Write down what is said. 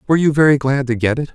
Were you very glad to get it?